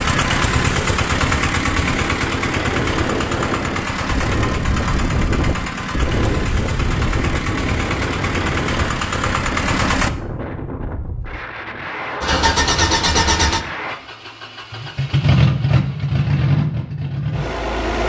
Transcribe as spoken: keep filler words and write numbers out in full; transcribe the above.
(no speech)